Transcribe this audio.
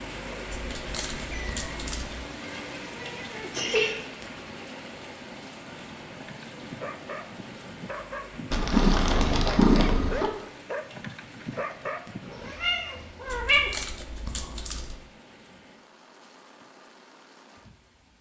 (no speech)